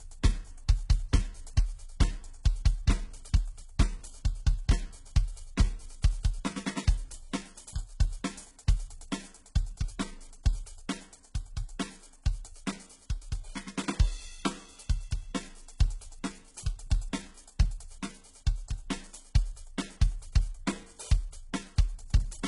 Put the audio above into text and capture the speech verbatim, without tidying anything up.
(no speech)